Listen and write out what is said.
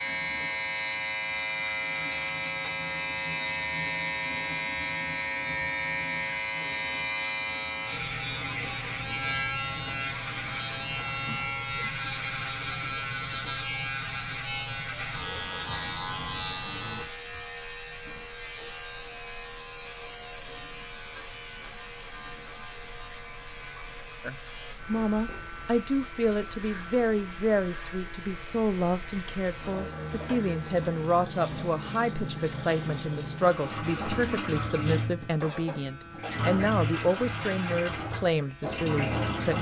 Mama, I do feel it to be very, very sweet to be so loved and cared for. The feelings had been wrought up to a high pitch of excitement in the struggle to be perfectly submissive and obedient, and now the overstrained nerves claimed this relief that